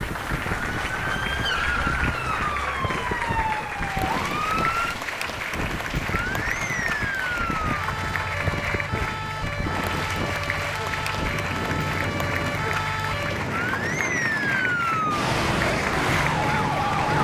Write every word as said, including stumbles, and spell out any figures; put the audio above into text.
(no speech)